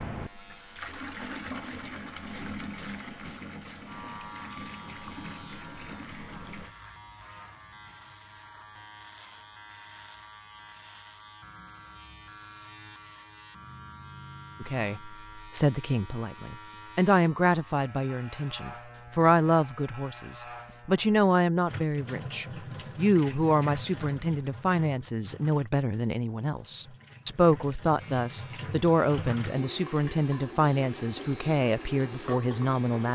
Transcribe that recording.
"Okay," said the king politely, "and I am gratified by your intention, for I love good horses. But you know I am not very rich. You, who are my superintendent of finances, know it better than anyone else." Spoke or thought thus, the door opened, and the superintendent of finances, Fouquet, appeared before his nominal majesty.